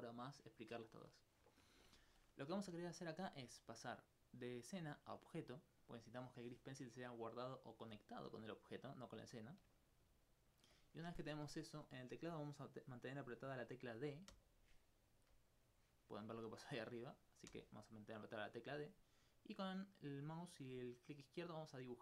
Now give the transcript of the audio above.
más explicarlas todas. Lo que vamos a querer hacer acá es pasar de escena a objeto, porque necesitamos que el Grease Pencil sea guardado o conectado con el objeto, no con la escena. Y una vez que tenemos eso, en el teclado vamos a mantener apretada la tecla D. Pueden ver lo que pasó ahí arriba, así que vamos a mantener apretada la tecla D. Y con el mouse y el clic izquierdo vamos a dibujar